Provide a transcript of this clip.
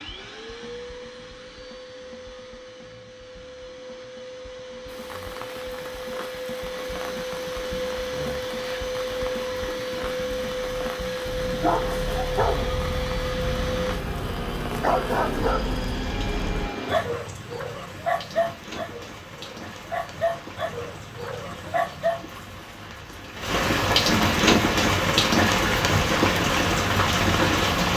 (no speech)